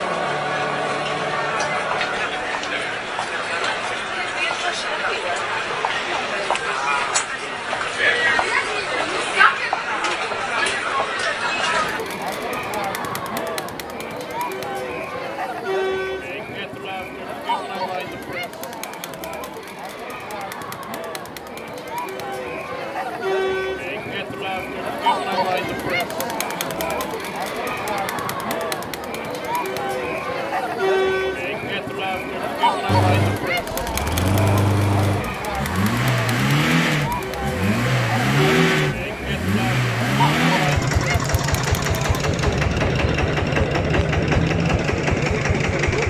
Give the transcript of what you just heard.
(no speech)